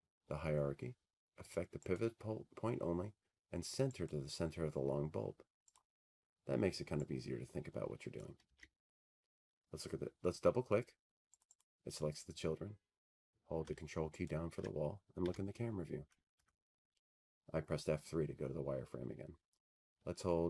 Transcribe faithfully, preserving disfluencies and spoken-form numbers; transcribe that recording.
the hierarchy, affect the pivot point only, and center to the center of the long bulb. That makes it kind of easier to think about what you're doing. Let's look at it. Let's double click. It selects the children. Hold the control key down for the wall and look in the camera view. I pressed F three to go to the wireframe again. Let's hold